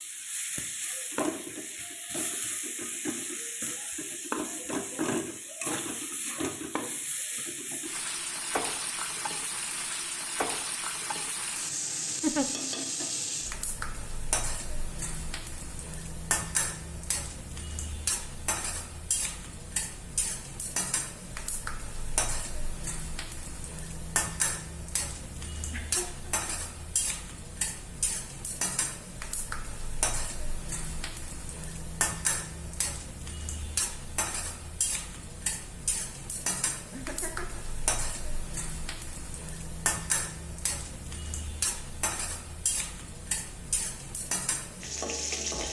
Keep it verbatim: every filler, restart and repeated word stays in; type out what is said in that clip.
(no speech)